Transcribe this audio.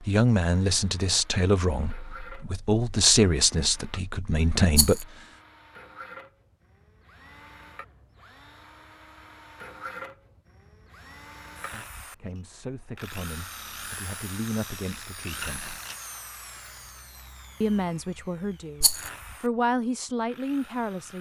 The young man listened to this tale of wrong with all the seriousness that he could maintain, but came so thick upon him that he had to lean up against the tree trunk. The amends which were her due, for while he slightly and carelessly